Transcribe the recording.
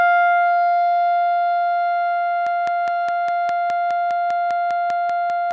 (no speech)